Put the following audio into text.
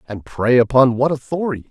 and prey upon what authority?